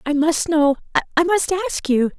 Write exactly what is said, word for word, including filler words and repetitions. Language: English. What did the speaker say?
I must know, I, I must ask you,